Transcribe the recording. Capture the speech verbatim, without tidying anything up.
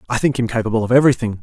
I think him capable of everything.